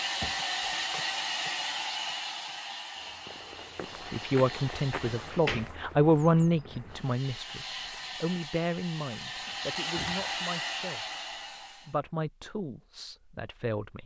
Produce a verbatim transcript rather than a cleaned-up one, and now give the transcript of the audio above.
If you are content with a flogging, I will run naked to my mistress. Only bear in mind that it was not myself, but my tools that failed me.